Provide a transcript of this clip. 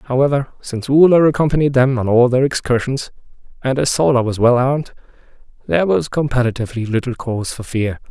However, since Wooler accompanied them on all their excursions, and as Sola was well armed, there was comparatively little cause for fear.